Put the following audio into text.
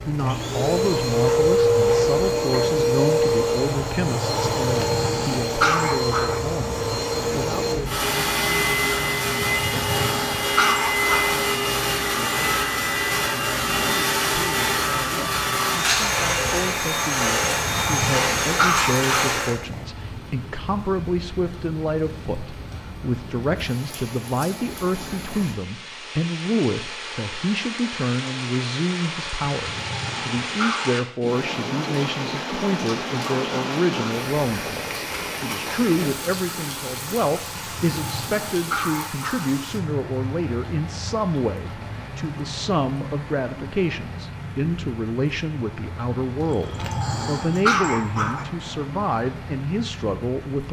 Not all those marvelous and subtle forces known to the older chemists in the imponderable elements without who had every share of his fortunes, incomparably swift and light of foot, with directions to divide the earth between them, and rule it that he should return and resume his power. To the east, therefore, should these nations have pointed as their original dwelling place. It is true that everything called wealth is expected to contribute sooner or later in some way to the sum of gratifications, into relation with the outer world, of enabling him to survive in his struggle with the